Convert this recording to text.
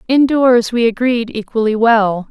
Indoors we agreed equally well.